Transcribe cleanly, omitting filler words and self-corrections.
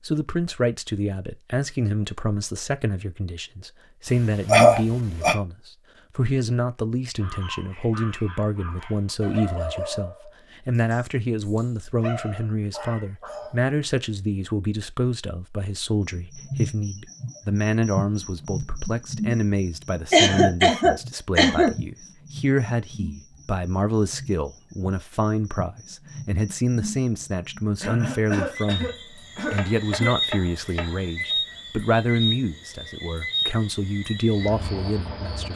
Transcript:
So the prince writes to the abbot, asking him to promise the second of your conditions, saying that it need be only a promise, for he has not the least intention of holding to a bargain with one so evil as yourself, and that after he has won the throne from Henry his father, matters such as these will be disposed of by his soldiery, if need be. The man-at-arms was both perplexed and amazed by the sullen indifference displayed by the youth. Here had he, by marvelous skill, won a fine prize, and had seen the same snatched most unfairly from him, and yet was not furiously enraged, but rather amused, as it were, counsel you to deal lawfully in it, master